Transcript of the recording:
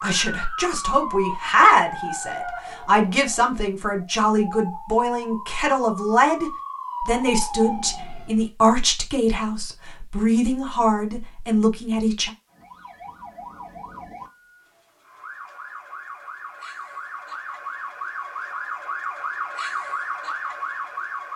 I should just hope we had, he said. I'd give something for a jolly good boiling kettle of lead. Then they stood in the arched gatehouse, breathing hard and looking at each other.